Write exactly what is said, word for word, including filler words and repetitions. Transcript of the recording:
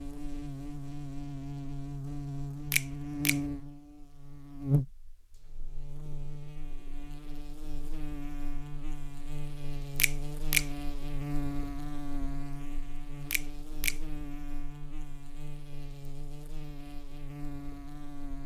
(no speech)